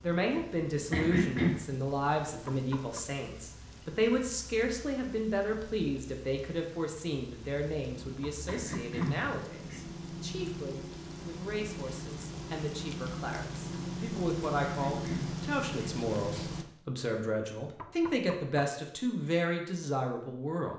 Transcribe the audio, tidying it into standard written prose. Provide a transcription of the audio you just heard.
There may have been disillusionments in the lives of the medieval saints, but they would scarcely have been better pleased if they could have foreseen that their names would be associated nowadays, chiefly with racehorses and the cheaper clarets. People with what I call Tauchnitz morals, observed Reginald, think they get the best of two very desirable worlds.